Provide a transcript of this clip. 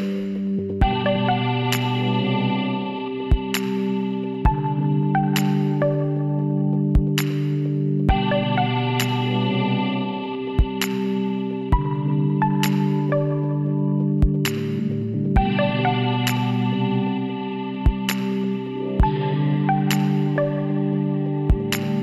(no speech)